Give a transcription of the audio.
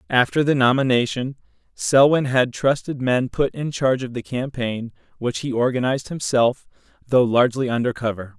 After the nomination, Selwyn had trusted men put in charge of the campaign, which he organized himself, though largely undercover.